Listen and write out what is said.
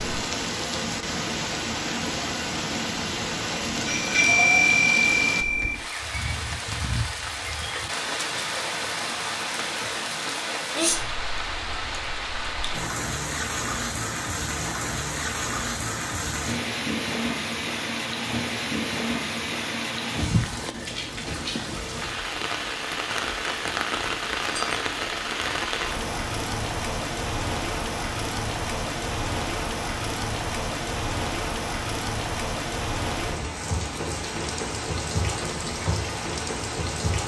(no speech)